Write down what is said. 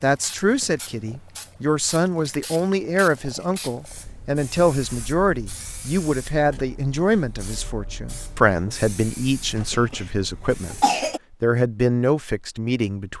"That's true," said Kitty. "Your son was the only heir of his uncle, and until his majority, you would have had the enjoyment of his fortune." Friends had been each in search of his equipment. There had been no fixed meeting between